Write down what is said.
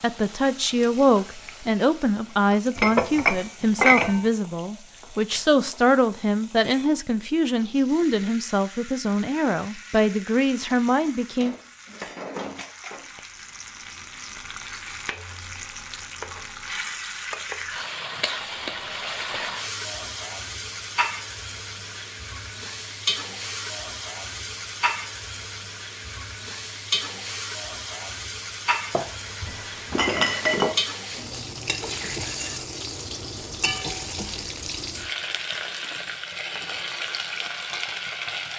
At the touch she awoke, and opened eyes upon Cupid, himself invisible, which so startled him that in his confusion he wounded himself with his own arrow. By degrees her mind became